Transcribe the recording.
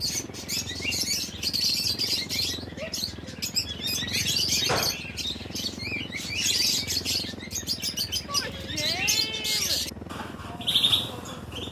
(no speech)